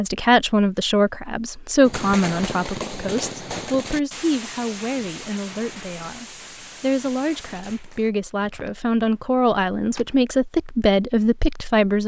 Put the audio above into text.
to catch one of the shore crabs, so common on tropical coasts, will perceive how wary and alert they are. There is a large crab, Birgus latra, found on coral islands which makes a thick bed of the picked fibers